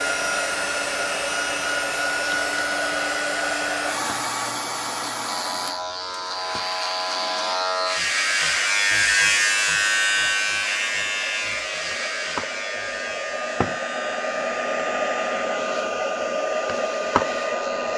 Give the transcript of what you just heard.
(no speech)